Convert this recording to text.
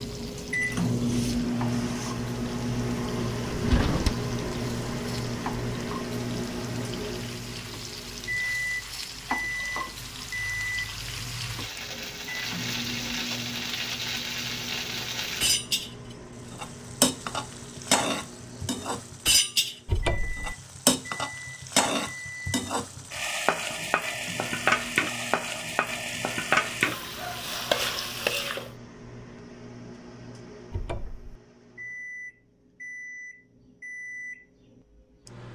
(no speech)